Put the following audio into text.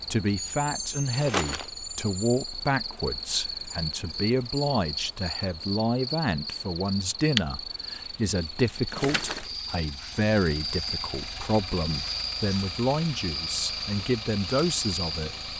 to be fat and heavy, to walk backwards, and to be obliged to have live ant for one's dinner is a very difficult problem. Then with lime juice and give them doses of it,